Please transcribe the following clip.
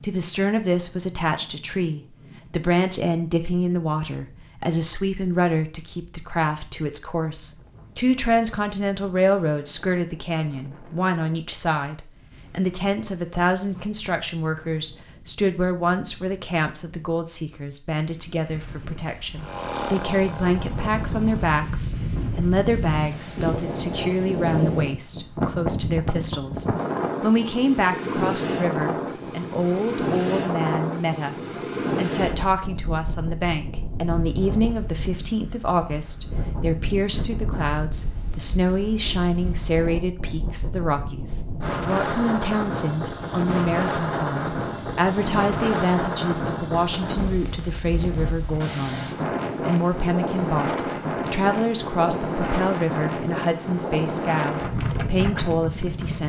To the stern of this was attached a tree, the branch end dipping in the water, as a sweep and rudder to keep the craft to its course. 2 transcontinental railroads skirted the canyon, one on each side, and the tents of 1,000 construction workers stood where once were the camps of the gold seekers banded together for protection. They carried blanket packs on their backs and leather bags belted securely round the waist, close to their pistols. When we came back across the river, an old man met us and sat talking to us on the bank, and on the evening of the 15th of August there pierced through the clouds the snowy, shining, serrated peaks of the Rockies. Watson and Townsend, on the American side, advertised the advantages of the Washington route to the Fraser River gold mines, and more pemmican bought. The travelers crossed the Qu'Appelle River in a Hudson's Bay scow, paying toll of 50 cents